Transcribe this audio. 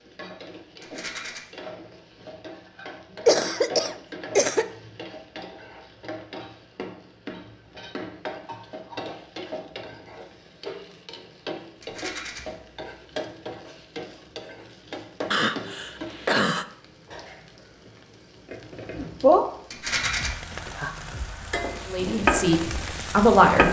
Lady in the seat. I'm a liar.